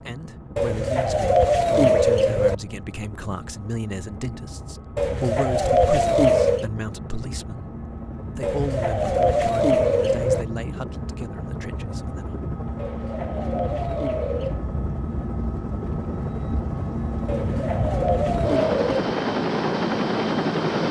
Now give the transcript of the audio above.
And where the youths who returned to their homes again became clerks and millionaires and dentists, or rose to be presidents and mounted policemen. They all remembered very kindly the days they lay huddled together in the trenches of Lebanon.